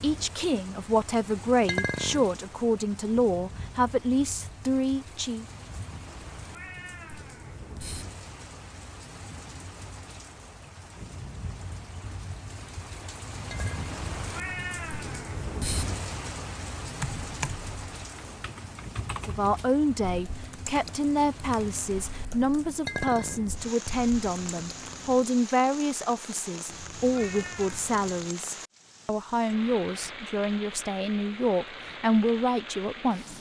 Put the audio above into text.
Each king of whatever grade should, according to law, have at least 3 chiefs. Of our own day, kept in their palaces numbers of persons to attend on them, holding various offices, all with good salaries. I will hire yours during your stay in New York and will write you at once.